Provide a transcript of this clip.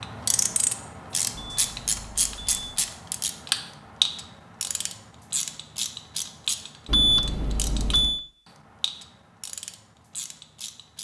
(no speech)